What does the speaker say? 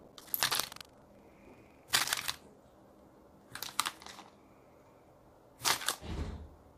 (no speech)